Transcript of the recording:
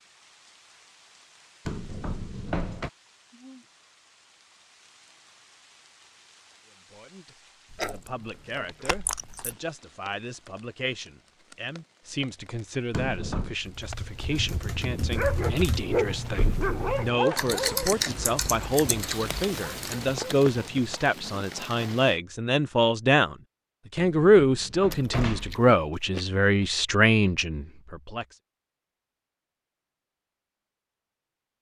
The public character to justify this publication. M seems to consider that a sufficient justification for chancing any dangerous thing. No, for it supports itself by holding to her finger, and thus goes a few steps on its hind legs and then falls down. The kangaroo still continues to grow, which is very strange and perplexing.